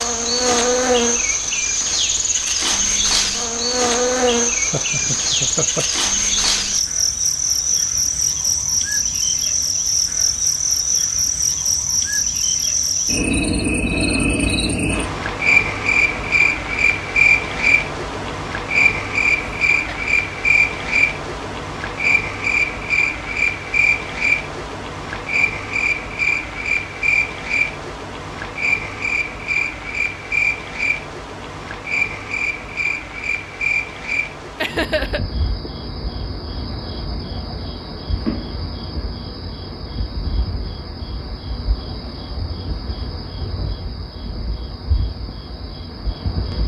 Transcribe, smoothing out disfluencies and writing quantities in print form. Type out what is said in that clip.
(no speech)